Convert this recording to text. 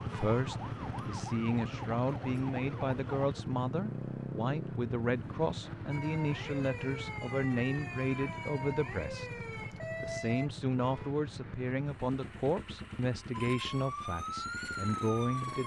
First, he's seeing a shroud being made by the girl's mother, white with the red cross and the initial letters of her name braided over the breast. The same soon afterwards appearing upon the corpse, investigation of facts and drawing